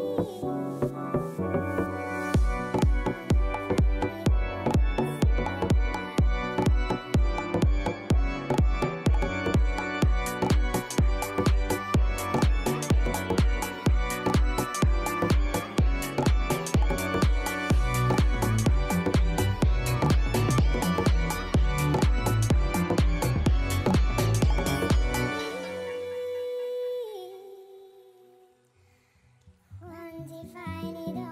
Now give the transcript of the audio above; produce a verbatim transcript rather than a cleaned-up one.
Undefined.